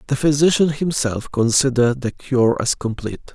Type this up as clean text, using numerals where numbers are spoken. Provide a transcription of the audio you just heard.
The physician himself considered the cure as complete.